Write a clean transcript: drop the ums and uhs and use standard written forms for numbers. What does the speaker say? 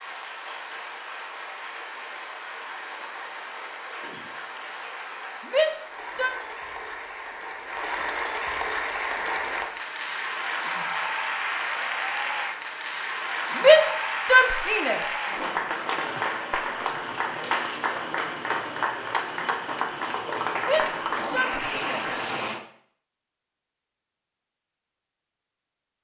Mr. Penis. Mr. Penis.